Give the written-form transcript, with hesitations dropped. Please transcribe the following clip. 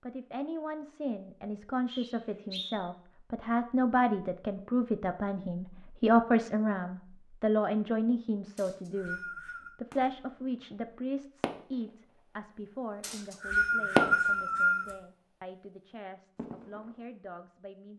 But if any one sin, and is conscious of it himself, but hath nobody that can prove it upon him, he offers a ram, the law enjoining him so to do, the flesh of which the priests eat, as before, in the holy place on the same day, tied to the chests of long-haired dogs by means